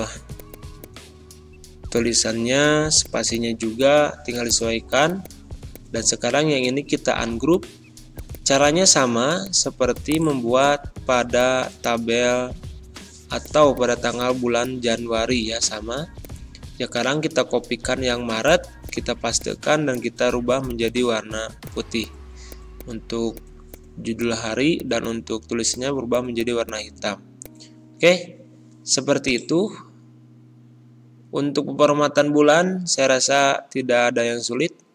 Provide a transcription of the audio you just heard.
tulisannya, spasinya juga tinggal disesuaikan. Dan sekarang yang ini kita ungroup. Caranya sama seperti membuat pada tabel atau pada tanggal bulan Januari ya, sama. Sekarang kita kopikan yang Maret, kita pastekan dan kita rubah menjadi warna putih. Untuk judul hari dan untuk tulisannya berubah menjadi warna hitam. Oke, seperti itu. Untuk pemformatan bulan saya rasa tidak ada yang sulit.